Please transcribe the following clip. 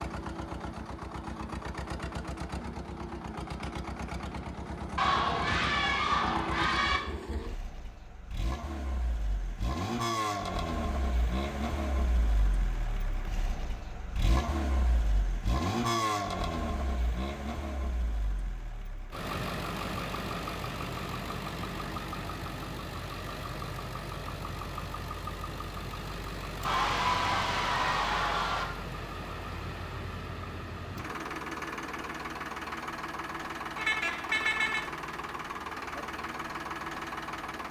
(no speech)